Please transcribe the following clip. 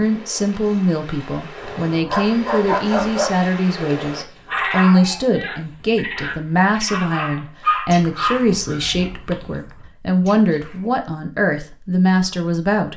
Simple mill people, when they came for their easy Saturday's wages, only stood and gaped at the mass of iron and the curiously shaped brickwork, and wondered what on earth the master was about.